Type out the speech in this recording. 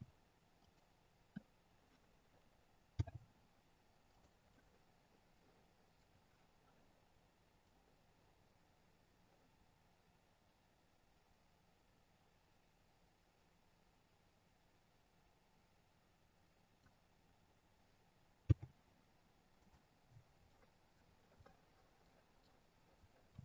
(no speech)